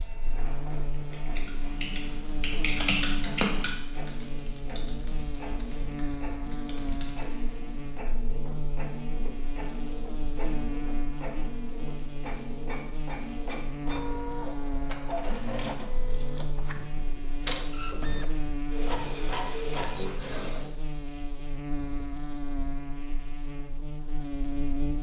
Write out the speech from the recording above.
(no speech)